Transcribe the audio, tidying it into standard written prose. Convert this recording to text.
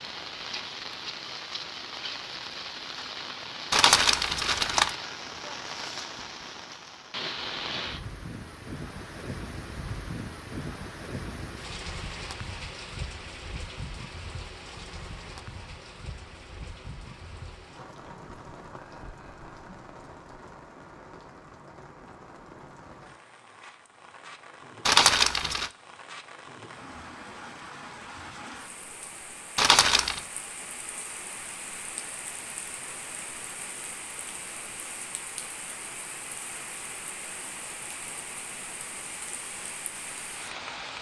(no speech)